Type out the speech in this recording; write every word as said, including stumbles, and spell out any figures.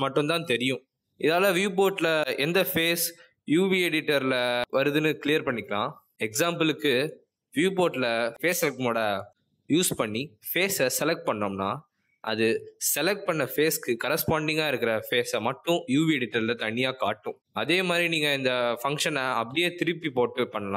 மட்டும்தான் தெரியும். இதால் வியூ போர்ட்டில் எந்த ஃபேஸ் யூவி எடிட்டரில் வருதுன்னு கிளியர் பண்ணிக்கலாம். எக்ஸாம்பிளுக்கு வியூ போர்ட்டில் ஃபேஸ் செலக்ட் மோட யூஸ் பண்ணி ஃபேஸை செலக்ட் பண்ணோம்னா அது செலக்ட் பண்ண ஃபேஸ்க்கு கரஸ்பாண்டிங்காக இருக்கிற ஃபேஸை மட்டும் யூவி எடிட்டரில் தனியாக காட்டும். அதே மாதிரி நீங்கள் இந்த ஃபங்க்ஷனை அப்படியே திருப்பி போட்டு பண்ணலாம்.